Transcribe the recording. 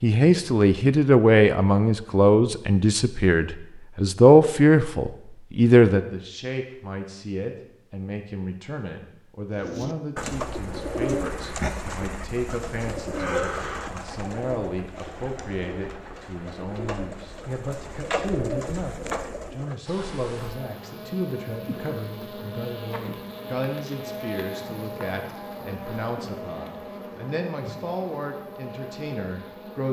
He hastily hid it away among his clothes and disappeared, as though fearful either that the sheikh might see it and make him return it, or that one of the chieftain's favorites might take a fancy to it and summarily appropriate it to his own use. He had but to cut two and take them out. Jonah so slow with his axe that two of the trout were covered and darted away. Guns and spears to look at and pronounce upon. And then my stalwart entertainer